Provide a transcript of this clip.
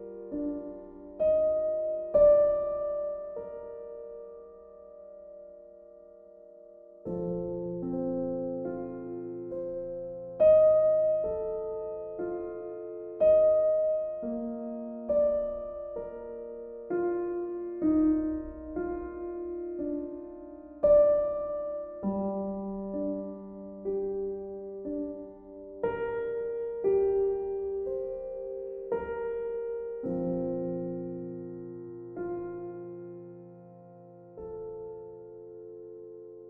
(no speech)